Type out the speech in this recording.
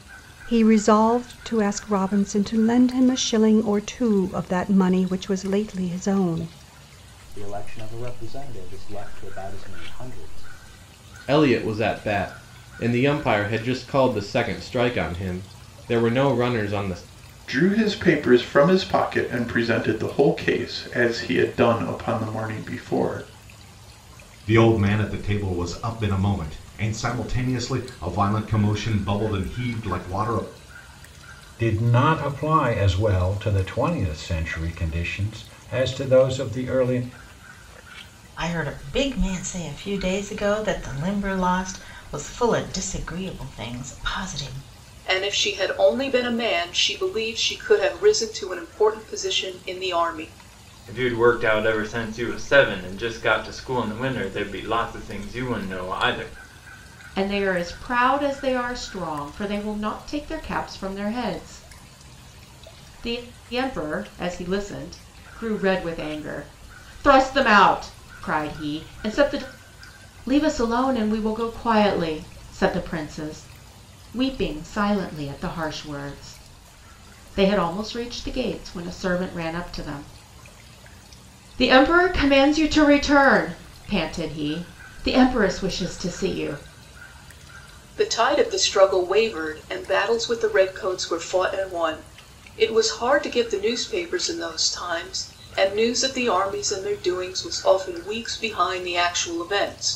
He resolved to ask Robinson to lend him a shilling or two of that money which was lately his own. The election of a representative is left to about as many hundreds. Elliot was at bat, and the umpire had just called the second strike on him. There were no runners on the... Drew his papers from his pocket and presented the whole case as he had done upon the morning before. The old man at the table was up in a moment, and simultaneously a violent commotion bubbled and heaved like water. Did not apply as well to the 20th century conditions as to those of the early... I heard a big man say a few days ago that the Limberlost was full of disagreeable things, positive. And if she had only been a man, she believed she could have risen to an important position in the army. If you'd worked out ever since you was 7 and just got to school in the winter, there'd be lots of things you wouldn't know either. And they are as proud as they are strong, for they will not take their caps from their heads. The emperor, as he listened, grew red with anger. "Thrust them out," cried he, and set the... "Leave us alone and we will go quietly," said the princes, weeping silently at the harsh words. They had almost reached the gates when a servant ran up to them. "The emperor commands you to return," panted he. "The empress wishes to see you." The tide of the struggle wavered, and battles with the redcoats were fought and won. It was hard to get the newspapers in those times, and news of the armies and their doings was often weeks behind the actual events.